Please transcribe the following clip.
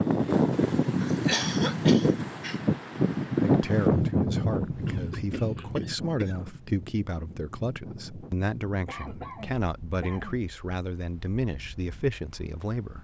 Big terror to his heart because he felt quite smart enough to keep out of their clutches. In that direction cannot but increase rather than diminish the efficiency of labor.